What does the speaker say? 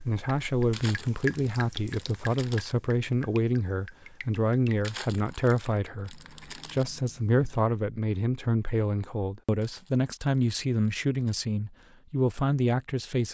Natasha would have been completely happy if the thought of the separation awaiting her and drawing near had not terrified her, just as the mere thought of it made him turn pale and cold. Notice the next time you see them shooting a scene, you will find the actors' faces